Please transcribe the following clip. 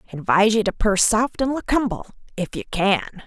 I advise you to purr soft and look humble, if you can.